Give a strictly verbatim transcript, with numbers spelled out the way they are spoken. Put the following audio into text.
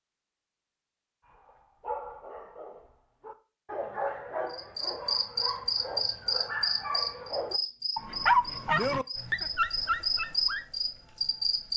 Beautiful.